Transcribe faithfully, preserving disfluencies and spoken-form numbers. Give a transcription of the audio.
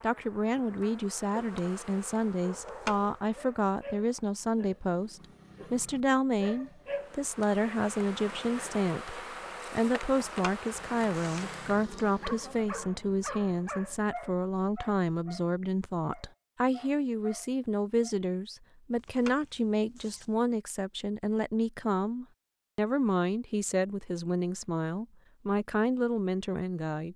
Doctor Brand would read you Saturdays and Sundays. Ah, I forgot, there is no Sunday post. Mister Dalmain, this letter has an Egyptian stamp, and the postmark is Cairo. Garth dropped his face into his hands and sat for a long time absorbed in thought. I hear you receive no visitors, but cannot you make just one exception and let me come? Never mind, he said with his winning smile, my kind little mentor and guide.